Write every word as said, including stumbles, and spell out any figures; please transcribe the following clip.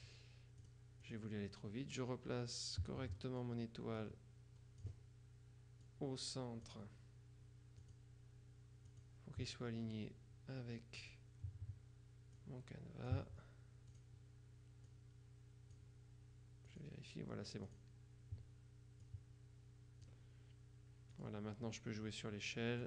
J'ai voulu aller trop vite. Je replace correctement mon étoile au centre pour qu'il soit aligné avec mon canevas. Je vérifie, voilà, c'est bon. Voilà, maintenant je peux jouer sur l'échelle.